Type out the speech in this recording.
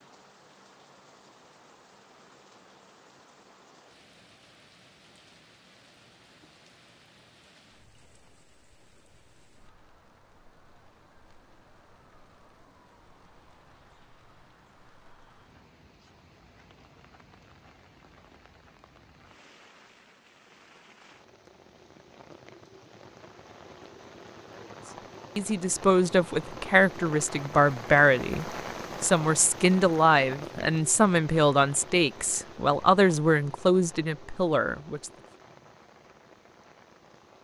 Easy disposed of with characteristic barbarity. Some were skinned alive, and some impaled on stakes, while others were enclosed in a pillar, which